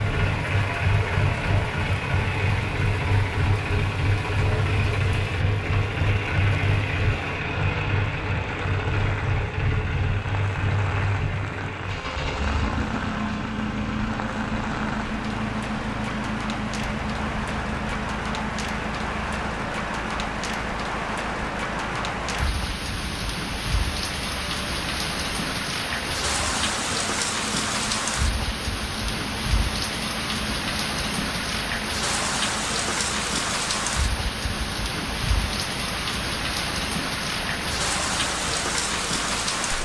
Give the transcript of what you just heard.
(no speech)